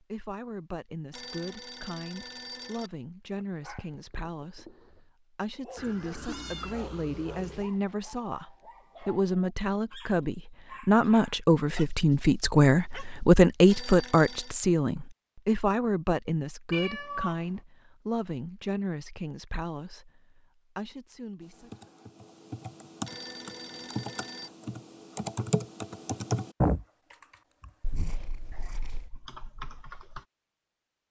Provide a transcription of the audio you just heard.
If I were but in this good, kind, loving, generous king's palace, I should soon be such a great lady as they never saw." It was a metallic cubby, not much over 15 feet square, with an 8-foot arched ceiling. If I were but in this good, kind, loving, generous king's palace, I should soon be such...